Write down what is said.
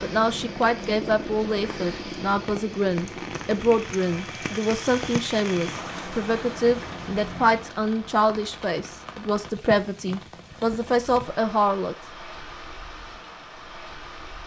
But now she quite gave up all the effort. Now it was a grin, a broad grin. There was something shameless, provocative in that quite unchildish face. It was depravity. It was the face of a harlot.